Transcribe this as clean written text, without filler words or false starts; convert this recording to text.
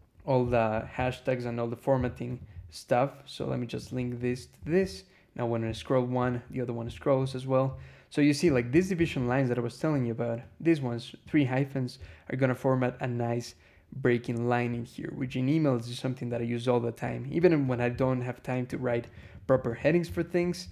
all the hashtags and all the formatting stuff. So let me just link this to this. Now when I scroll one, the other one scrolls as well. So you see, like, these division lines that I was telling you about, these ones, 3 hyphens, are gonna format a nice breaking line in here, which in emails is something that I use all the time. Even when I don't have time to write proper headings for things,